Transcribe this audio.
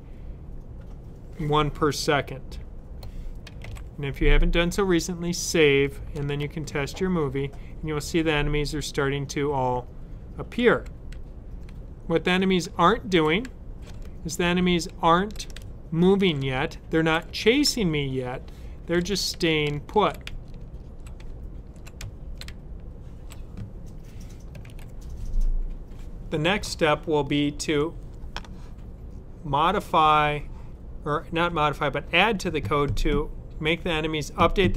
1 per second. And if you haven't done so recently, save, and then you can test your movie, and you'll see the enemies are starting to all appear. What the enemies aren't doing is the enemies aren't moving yet. They're not chasing me yet. They're just staying put. The next step will be to modify, or not modify, but add to the code to make the enemies update